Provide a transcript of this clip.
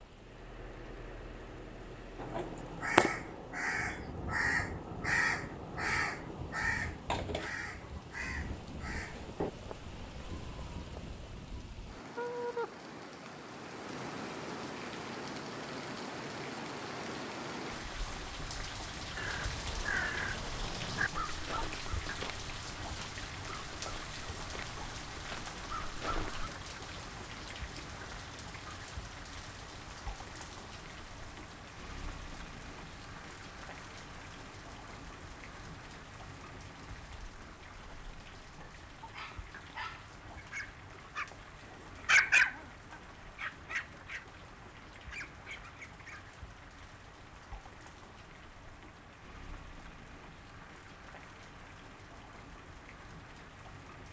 (no speech)